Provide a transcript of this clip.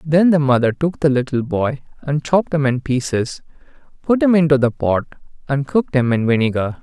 Then the mother took the little boy and chopped him in pieces, put him into the pot, and cooked him in vinegar.